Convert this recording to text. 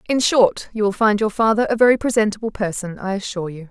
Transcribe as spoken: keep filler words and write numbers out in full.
In short, you will find your father a very presentable person, I assure you.